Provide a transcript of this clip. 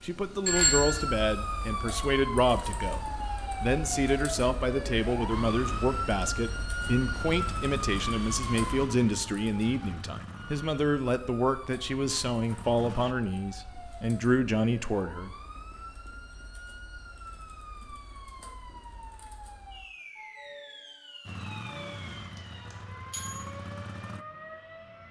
She put the little girls to bed and persuaded Rob to go, then seated herself by the table with her mother's work basket in quaint imitation of Mrs. Mayfield's industry in the evening time. His mother let the work that she was sewing fall upon her knees and drew Johnny toward her.